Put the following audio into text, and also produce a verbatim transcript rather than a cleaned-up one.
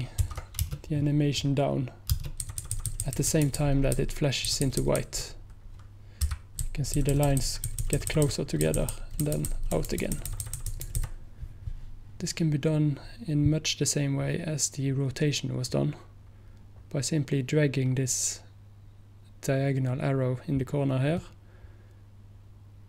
the animation down at the same time that it flashes into white. You can see the lines get closer together and then out again. This can be done in much the same way as the rotation was done, by simply dragging this diagonal arrow in the corner here